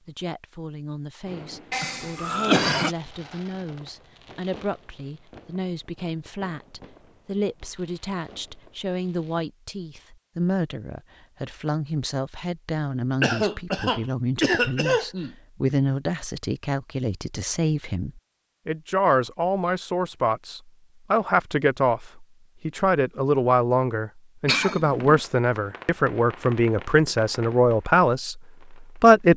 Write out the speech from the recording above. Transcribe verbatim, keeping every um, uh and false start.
the jet falling on the face, bored a hole to the left of the nose, and abruptly the nose became flat. The lips were detached, showing the white teeth. The murderer had flung himself head down among these people belonging to the police, with an audacity calculated to save him. "It jars all my sore spots. I'll have to get off." He tried it a little while longer, and shook about worse than ever. Different work from being a princess in a royal palace, but it